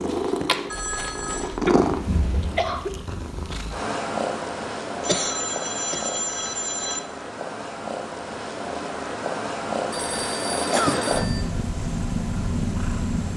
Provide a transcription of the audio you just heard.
(no speech)